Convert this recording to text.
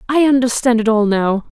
I understand it all now.